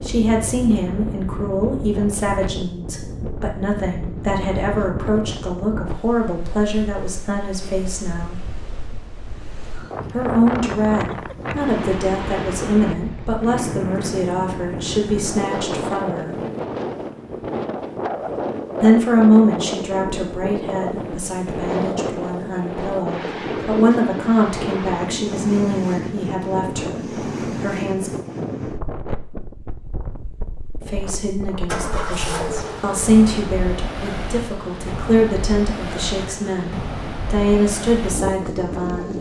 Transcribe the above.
She had seen him in cruel, even savage deeds, but nothing that had ever approached the look of horrible pleasure that was on his face now. Her own dread, not of the death that was imminent, but lest the mercy it offered should be snatched from her. Then for a moment she dropped her bright head beside the bandaged one on the pillow, but when the Vicomte came back she was kneeling where he had left her, her hands face hidden against the cushions. While Saint Hubert with difficulty cleared the tent of the Sheik's men, Diana stood beside the divan